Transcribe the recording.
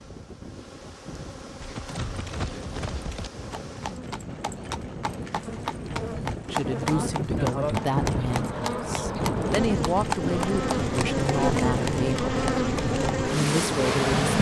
Should induce him to go into that man's house. Then he'd walk away with wish them all that favor. In this way, they would